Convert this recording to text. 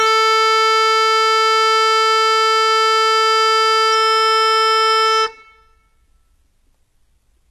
(no speech)